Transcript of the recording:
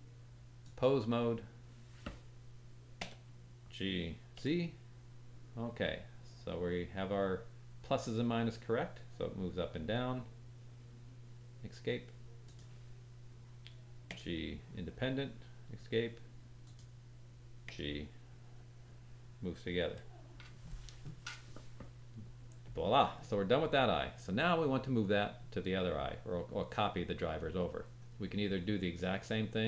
Pose mode. G, Z. Okay, so we have our pluses and minuses correct, so it moves up and down. Escape. G, independent. Escape. G, moves together. Voila, so we're done with that eye. So now we want to move that to the other eye, or copy the drivers over. We can either do the exact same thing